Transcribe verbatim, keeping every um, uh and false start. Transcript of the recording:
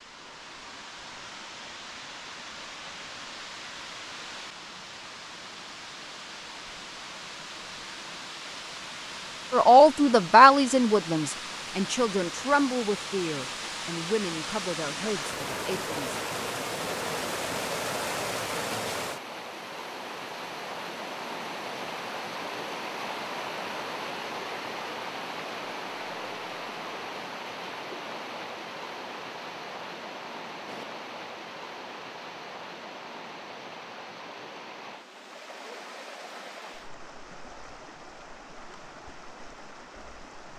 All through the valleys and woodlands, and children tremble with fear, and women cover their heads with aprons.